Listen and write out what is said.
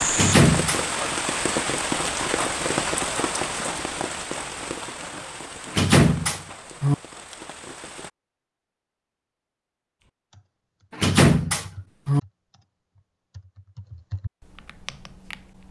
(no speech)